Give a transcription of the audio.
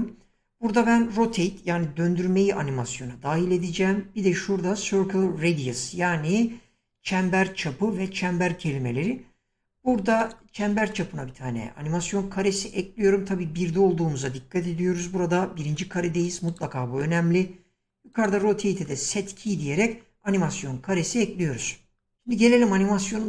Burada ben rotate yani döndürmeyi animasyona dahil edeceğim. Bir de şurada circle radius yani çember çapı ve çember kelimeleri. Burada çember çapına bir tane animasyon karesi ekliyorum. Tabi 1'de olduğumuza dikkat ediyoruz. Burada 1. karedeyiz. Mutlaka bu önemli. Yukarıda rotate'e de set key diyerek animasyon karesi ekliyoruz. Şimdi gelelim animasyonun